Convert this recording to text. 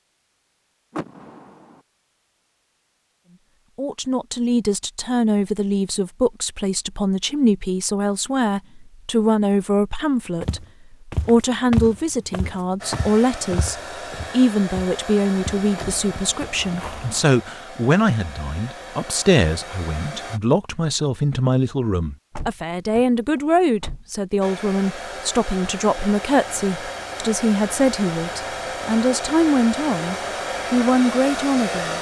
ought not to lead us to turn over the leaves of books placed upon the chimney-piece or elsewhere, to run over a pamphlet, or to handle visiting cards or letters, even though it be only to read the superscription. So, when I had dined, upstairs I went and locked myself into my little room. "A fair day and a good road," said the old woman, stopping to drop him a curtsy, as he had said he would, and as time went on, he won great honour there.